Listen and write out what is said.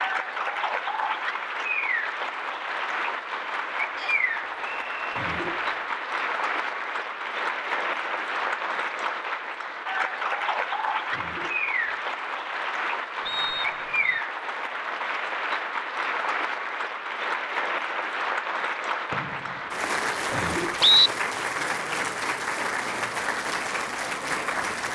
(no speech)